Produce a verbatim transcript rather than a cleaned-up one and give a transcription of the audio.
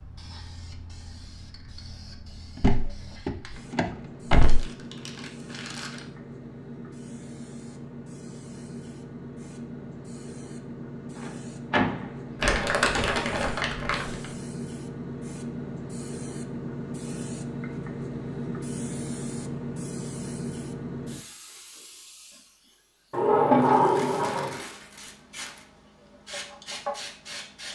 (no speech)